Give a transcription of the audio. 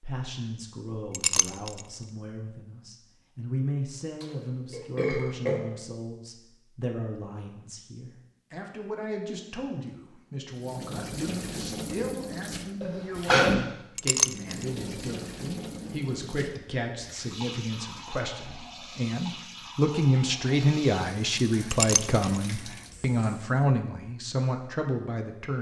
Passions grow, growl somewhere within us, and we may say of an obscure portion of our souls, there are lions here. After what I had just told you, Mr. Walcott, do you still ask me to be your wife? Kate demanded indignantly. He was quick to catch the significance of the question, and, looking him straight in the eyes, she replied calmly, looking on frowningly, somewhat troubled by the turn